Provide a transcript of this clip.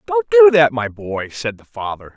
"Don't do that, my boy," said the father.